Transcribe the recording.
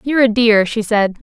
"You're a dear," she said.